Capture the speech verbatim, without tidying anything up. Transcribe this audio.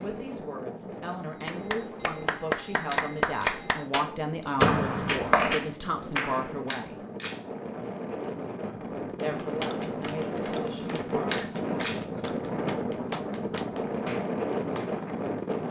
With these words, Eleanor angrily flung the book she held on the desk and walked down the aisle towards the door, but Miss Thompson barred her way. Nevertheless, I made the petition firm.